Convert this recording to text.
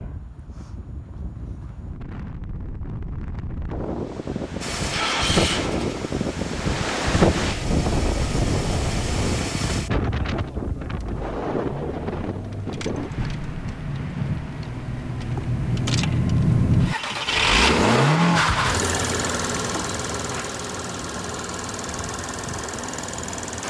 (no speech)